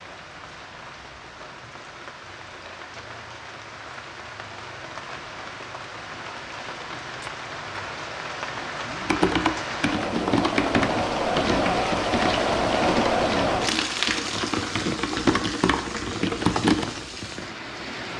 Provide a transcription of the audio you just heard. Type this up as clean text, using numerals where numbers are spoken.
(no speech)